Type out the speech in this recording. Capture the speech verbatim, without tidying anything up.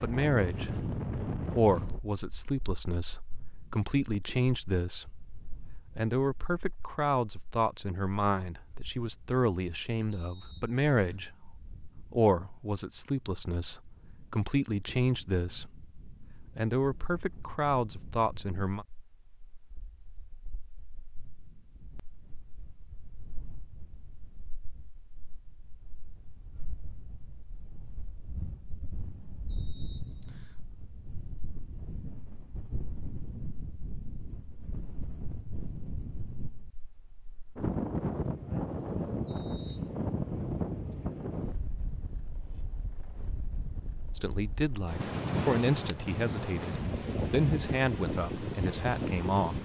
But marriage, or was it sleeplessness, completely changed this, and there were perfect crowds of thoughts in her mind that she was thoroughly ashamed of. But marriage, or was it sleeplessness, completely changed this, and there were perfect crowds of thoughts in her mind. Instantly did like. For an instant he hesitated. Then his hand went up and his hat came off.